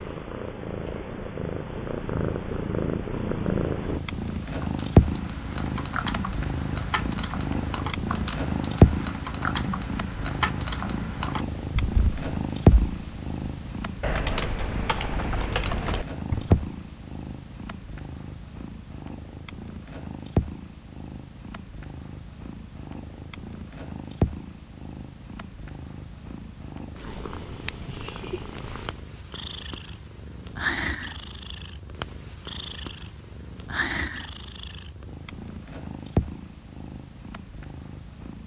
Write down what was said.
(no speech)